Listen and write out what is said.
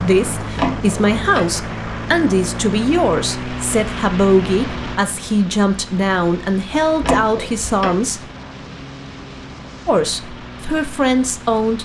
"This is my house, and is to be yours," said Habogi as he jumped down and held out his arms. Of course, her friends owned